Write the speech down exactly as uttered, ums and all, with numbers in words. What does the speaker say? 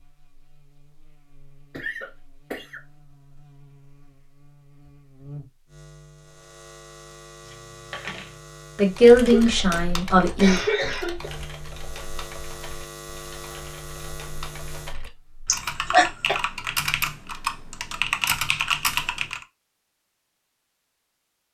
The gilding shine of eve.